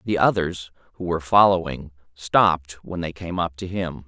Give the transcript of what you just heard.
The others, who were following, stopped when they came up to him.